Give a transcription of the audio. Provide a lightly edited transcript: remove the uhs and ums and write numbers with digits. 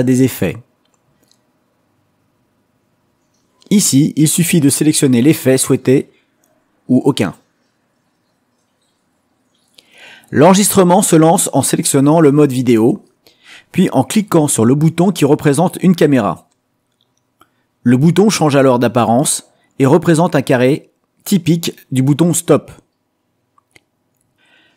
des effets. Ici, il suffit de sélectionner l'effet souhaité ou aucun. L'enregistrement se lance en sélectionnant le mode vidéo, puis en cliquant sur le bouton qui représente une caméra. Le bouton change alors d'apparence et représente un carré typique du bouton Stop.